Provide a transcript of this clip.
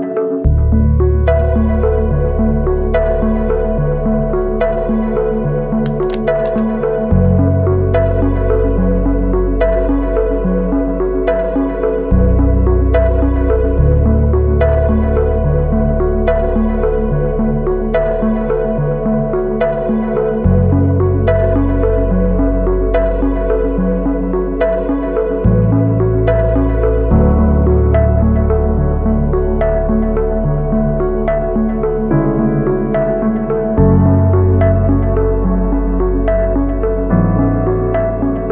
(no speech)